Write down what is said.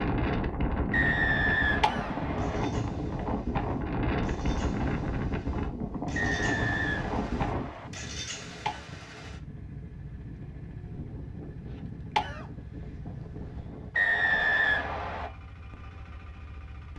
(no speech)